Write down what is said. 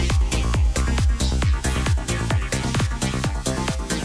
(no speech)